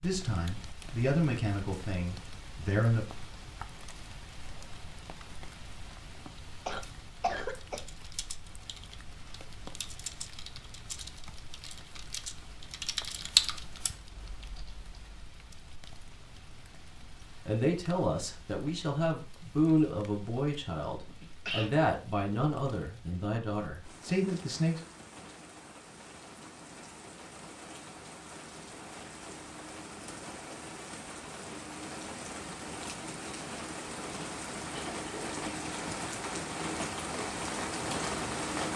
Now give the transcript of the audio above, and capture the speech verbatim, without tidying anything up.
This time, the other mechanical thing there in the... And they tell us that we shall have boon of a boy child, and that by none other than thy daughter. Say that the snakes...